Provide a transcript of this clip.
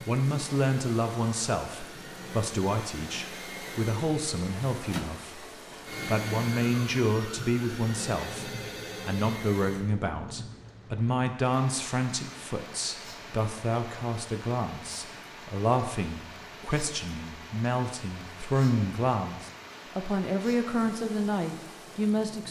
One must learn to love oneself, thus do I teach, with a wholesome and healthy love, that one may endure to be with oneself, and not go roving about. At my dance frantic foots doth thou cast a glance, a laughing, questioning, melting, thrown glance. Upon every occurrence of the night you must